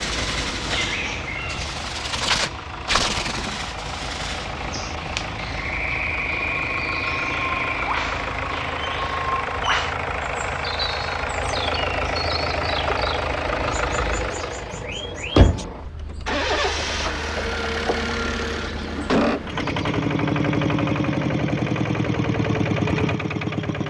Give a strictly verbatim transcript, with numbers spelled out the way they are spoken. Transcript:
(no speech)